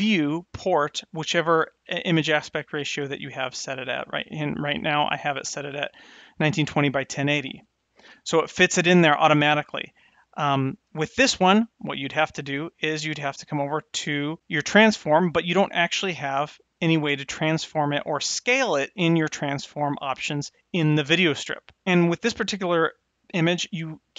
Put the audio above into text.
view port whichever image aspect ratio that you have set it at, right? And right now I have it set it at 1920 by 1080. So it fits it in there automatically. With this one, what you'd have to do is you'd have to come over to your transform, but you don't actually have any way to transform it or scale it in your transform options in the video strip. And with this particular image, you